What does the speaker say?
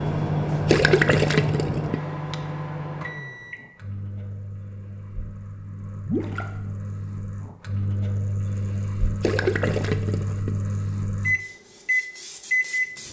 (no speech)